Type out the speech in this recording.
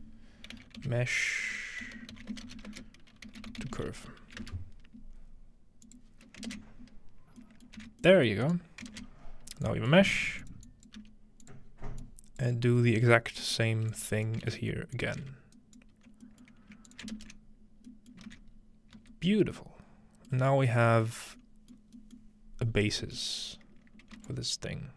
mesh to curve. There you go. Now we have a mesh. And do the exact same thing as here again. Beautiful. Now we have a basis for this thing.